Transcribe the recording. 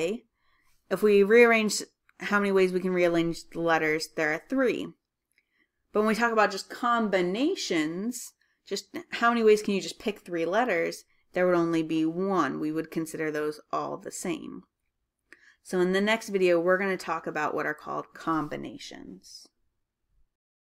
If we rearrange how many ways we can rearrange the letters, there are 3. But when we talk about just combinations, just how many ways can you just pick 3 letters, there would only be 1. We would consider those all the same. So in the next video, we're going to talk about what are called combinations.